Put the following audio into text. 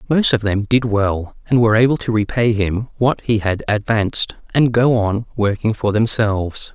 Most of them did well and were able to repay him what he had advanced and go on working for themselves.